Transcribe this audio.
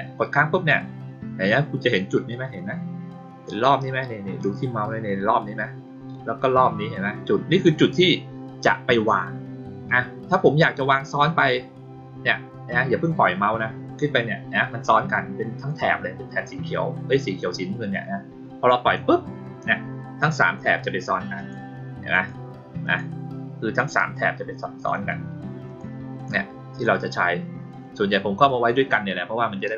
กดค้างปุ๊บเนี่ยเห็นไหมคุณจะเห็นจุดนี้ไหมเห็นนะเห็นรอบนี้ไหมเนี่ยดูที่เมาส์เลยในรอบนี้ไหมแล้วก็รอบนี้เห็นไหมจุดนี่คือจุดที่จะไปวางถ้าผมอยากจะวางซ้อนไปเนี่ยนะอย่าเพิ่งปล่อยเมาส์นะขึ้นไปเนี่ยนะมันซ้อนกันเป็นทั้งแถบเลยเป็นแถบสีเขียวสีเขียวสีน้ำเงินเนี่ยนะพอเราปล่อยปุ๊บเนี่ยทั้ง3แถบจะไปซ้อนกันเห็นไหมนะคือทั้ง3แถบจะไปซ้อนกันเนี่ยที่เราจะใช้ส่วนใหญ่ผมก็มาไว้ด้วยกันเนี่ยแหละเพราะว่ามันจะได้